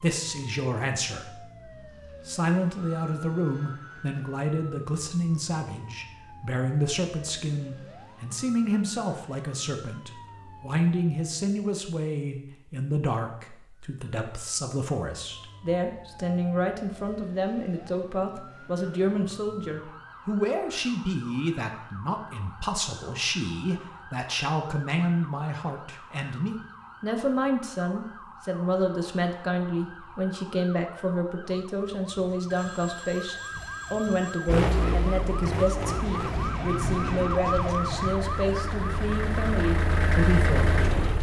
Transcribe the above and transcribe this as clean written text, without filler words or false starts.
This is your answer." Silently out of the room then glided the glistening savage, bearing the serpent skin, and seeming himself like a serpent, winding his sinuous way in the dark to the depths of the forest. There, standing right in front of them in the towpath, was a German soldier. "Whoe'er she be, that not impossible she, that shall command my heart and me." "Never mind, son," said Mother De Smet kindly, when she came back for her potatoes and saw his downcast face. On went the boy, and at his best speed, which seemed no better than a snail's pace to the fleeing family.